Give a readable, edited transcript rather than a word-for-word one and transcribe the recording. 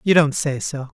You don't say so.